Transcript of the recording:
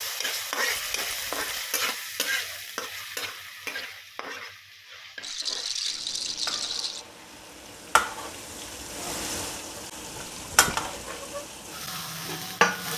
(no speech)